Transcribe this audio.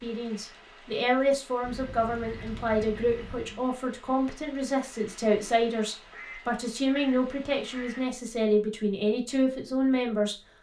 experience. The earliest forms of government implied a group which offered competent resistance to outsiders, but assuming no protection was necessary between any two of its own members,